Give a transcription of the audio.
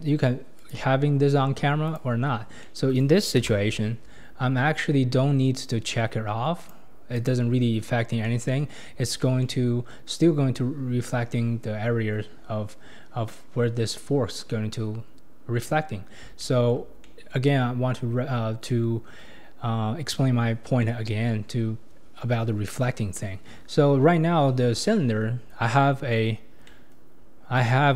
you can having this on camera or not. So in this situation, I'm actually don't need to check it off. It doesn't really affect anything. It's still going to reflecting the area of where this fork's going to reflecting. So again, I want to explain my point again about the reflecting thing. So right now the cylinder, I have